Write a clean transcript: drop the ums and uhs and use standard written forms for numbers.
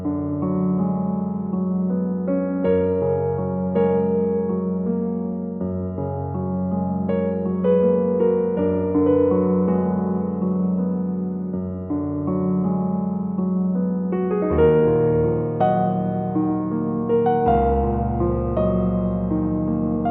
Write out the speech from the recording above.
(no speech)